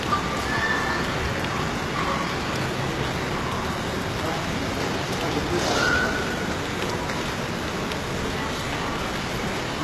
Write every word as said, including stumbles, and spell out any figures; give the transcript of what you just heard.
(no speech)